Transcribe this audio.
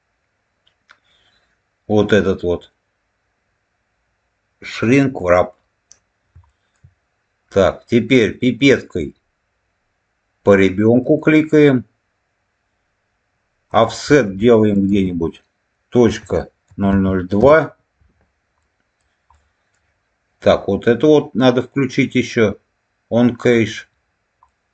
Вот этот вот shrink wrap. Так, теперь пипеткой по ребенку кликаем. Офсет делаем где-нибудь .002. Так, вот это вот надо включить еще. On cache.